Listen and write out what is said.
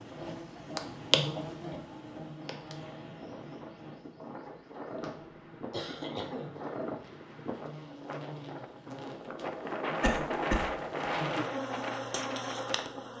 (no speech)